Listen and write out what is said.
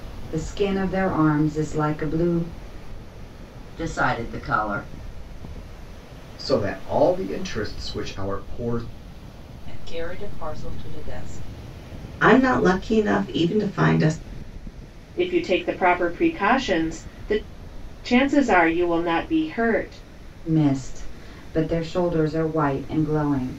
The skin of their arms is like a blue. Decided the color. So that all the interests which our poor... And carried a parcel to the desk. I'm not lucky enough even to find us. If you take the proper precautions, the chances are you will not be hurt. Missed, but their shoulders are white and glowing.